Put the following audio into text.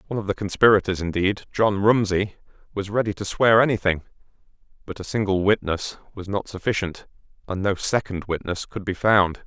One of the conspirators, indeed, John Rumsey, was ready to swear anything, but a single witness was not sufficient, and no second witness could be found.